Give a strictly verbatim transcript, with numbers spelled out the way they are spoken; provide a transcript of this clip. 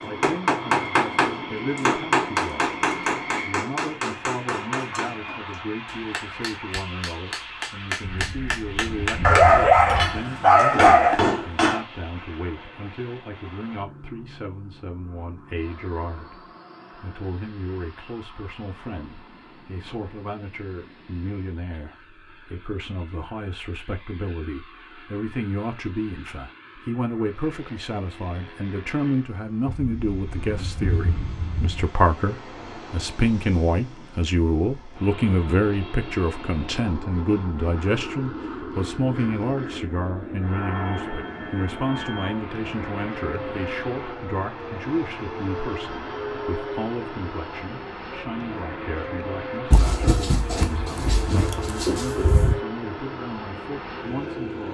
I think they live in country well. Your mother and father no doubt have a great deal to say to one another, and you can receive your little lecture, then and sat down to wait until I could ring up three seven seven one A Gerard. I told him you were a close personal friend, a sort of amateur millionaire, a person of the highest respectability, everything you ought to be, in fact. He went away perfectly satisfied and determined to have nothing to do with the guest's theory. Mister Parker, as pink and white as usual, looking the very picture of content and good digestion, was smoking a large cigar and reading a newspaper. In response to my invitation to enter it, a short, dark, Jewish-looking person with olive complexion, shiny black hair, and black mustache. I put down my foot once and for all.